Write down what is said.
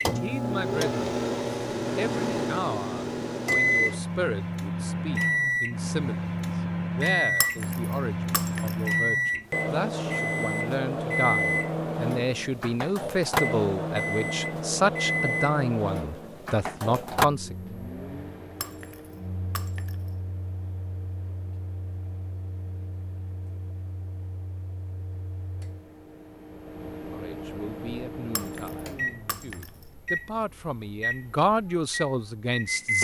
Heed my brethren, every hour when your spirit would speak in similes, there is the origin of your virtue. Thus should one learn to die, and there should be no festival at which such a dying one doth not consecrate. Will be at noontime. Depart from me and guard yourselves against